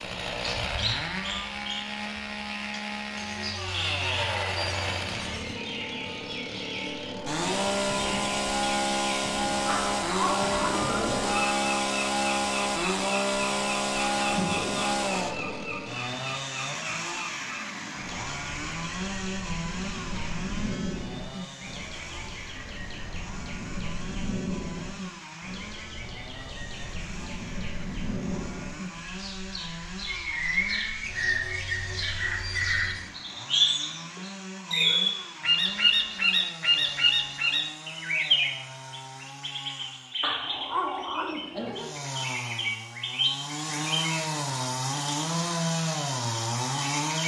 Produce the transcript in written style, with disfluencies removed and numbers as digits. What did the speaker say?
(no speech)